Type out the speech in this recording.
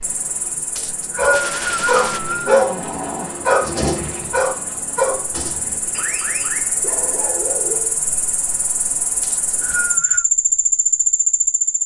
(no speech)